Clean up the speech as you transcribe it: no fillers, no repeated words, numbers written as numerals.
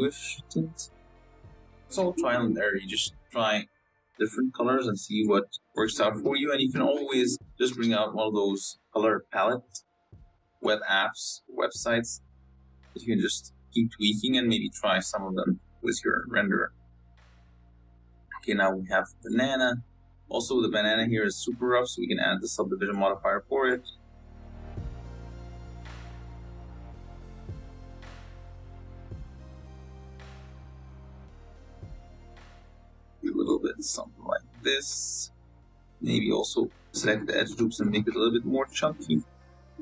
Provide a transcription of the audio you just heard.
It's all trial and error. You just try different colors and see what works out for you, and you can always just bring out one of those color palette web apps, websites that you can just keep tweaking and maybe try some of them with your renderer. Okay, now we have banana. Also, the banana here is super rough, so we can add the subdivision modifier for it. Do a little bit something like this. Maybe also select the edge loops and make it a little bit more chunky.